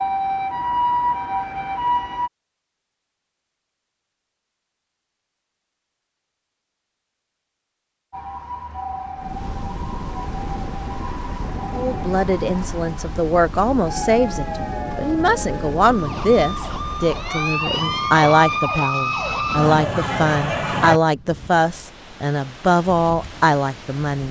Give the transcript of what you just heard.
The cold-blooded insolence of the work almost saves it. But he mustn't go on with this. Dick deliberately. I like the power. I like the fun. I like the fuss. And above all, I like the money.